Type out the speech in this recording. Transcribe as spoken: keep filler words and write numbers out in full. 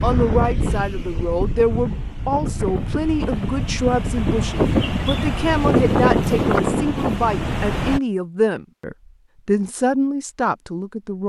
On the right side of the road, there were also plenty of good shrubs and bushes, but the camel had not taken a single bite at any of them. Then suddenly stopped to look at the road.